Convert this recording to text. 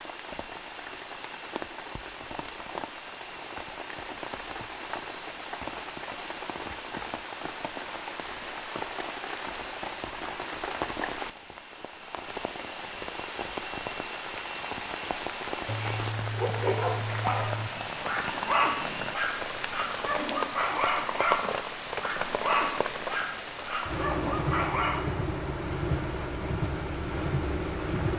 (no speech)